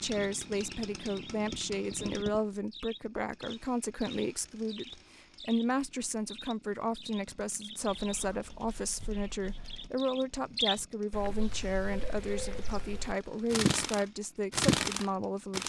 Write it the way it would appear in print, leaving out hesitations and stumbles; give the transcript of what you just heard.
chairs, lace petticoat, lampshades, and irrelevant bric-a-brac are consequently excluded, and the master's sense of comfort often expresses itself in a set of office furniture, a roller-top desk, a revolving chair, and others of the puffy type already described as the accepted model of a